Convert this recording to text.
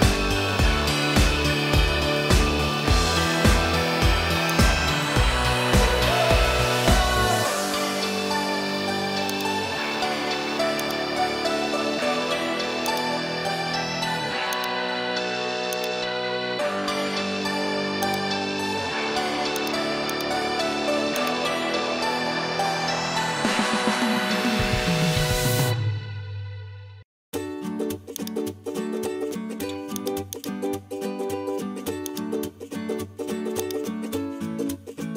(no speech)